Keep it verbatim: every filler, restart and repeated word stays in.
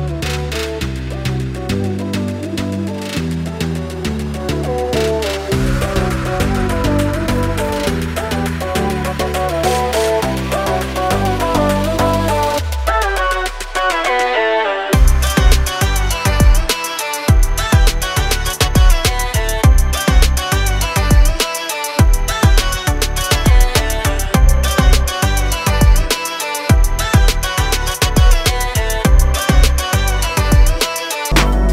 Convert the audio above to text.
(no speech)